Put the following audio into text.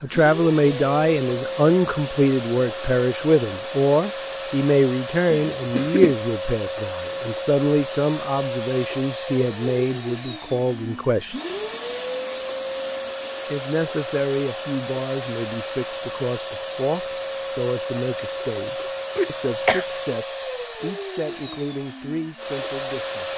A traveler may die and his uncompleted work perish with him, or he may return and years will pass by, and suddenly some observations he had made will be called in question. If necessary, a few bars may be fixed across the fork so as to make a stage. It's of 6 sets, each set including 3 simple distances.